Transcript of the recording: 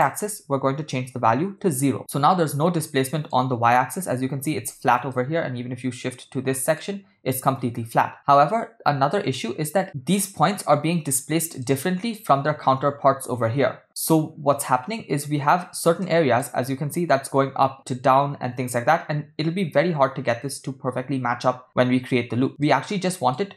axis, we're going to change the value to 0. So now there's no displacement on the y-axis. As you can see, it's flat over here, and even if you shift to this section, it's completely flat. However, another issue is that these points are being displaced differently from their counterparts over here. So what's happening is we have certain areas, as you can see, that's going up to down and things like that, and it'll be very hard to get this to perfectly match up when we create the loop. We actually just want it